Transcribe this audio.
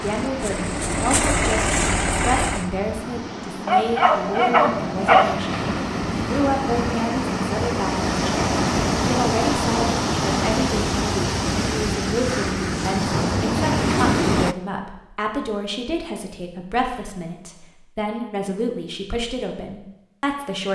Daniel Burton also expressed embarrassment, dismay, bewilderment, and resignation. He threw up both hands and settled back in his chair. He had already decided to turn everything to the week, and he was exhausted and defensive, except for Tom to hold him up. At the door, she did hesitate a breathless minute. Then, resolutely, she pushed it open. "That's the short